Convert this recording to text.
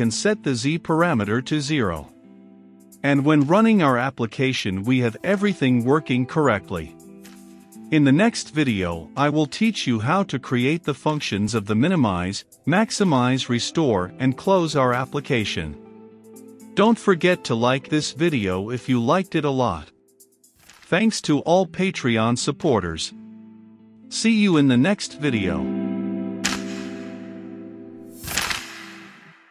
and set the Z parameter to 0. And when running our application we have everything working correctly. In the next video I will teach you how to create the functions of the minimize, maximize, restore and close our application. Don't forget to like this video if you liked it a lot. Thanks to all Patreon supporters. See you in the next video.